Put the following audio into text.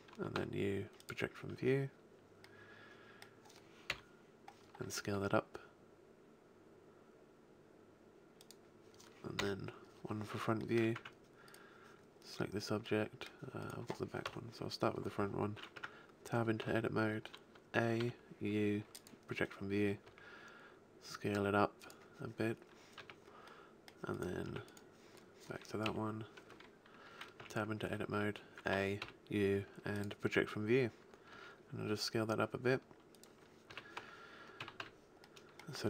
and then you project from view and scale that up, and then one for front view. Select this object. I've got the back one, so I'll start with the front one. Tab into edit mode, A, U, project from view, scale it up a bit, and then back to that one. Tab into edit mode, A, U, and project from view, and I'll just scale that up a bit. So